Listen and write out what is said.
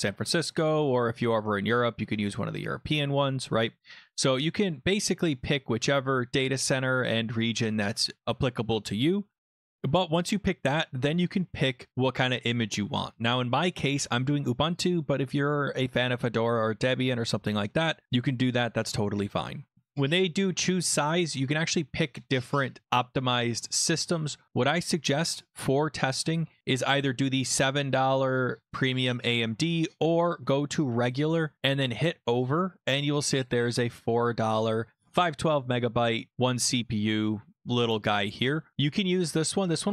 San Francisco, or if you're over in Europe, you can use one of the European ones, right? So you can basically pick whichever data center and region that's applicable to you. But once you pick that, then you can pick what kind of image you want. Now, in my case, I'm doing Ubuntu, but if you're a fan of Fedora or Debian or something like that, you can do that. That's totally fine. When they do choose size, you can actually pick different optimized systems. What I suggest for testing is either do the $7 premium AMD or go to regular and then hit over, and you'll see that there's a $4 512 megabyte, one CPU little guy here. You can use this one. This one